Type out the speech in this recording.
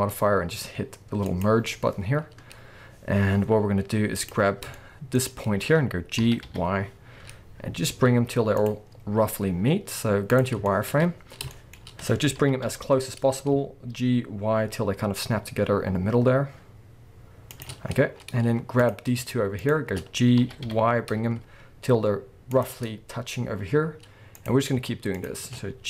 modifier and just hit the little merge button here. And what we're going to do is grab this point here and go G, Y, and just bring them till they all roughly meet. So go into your wireframe. So just bring them as close as possible, G, Y, till they kind of snap together in the middle there. Okay, and then grab these two over here, go G, Y, bring them till they're roughly touching over here. And we're just going to keep doing this. So G,